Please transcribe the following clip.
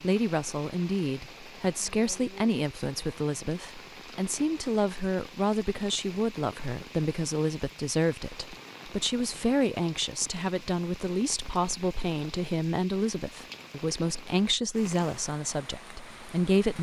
Lady Russell, indeed, had scarcely any influence with Elizabeth, and seemed to love her rather because she would love her than because Elizabeth deserved it. But she was very anxious to have it done with the least possible pain to him and Elizabeth. She was most anxiously zealous on the subject, and gave it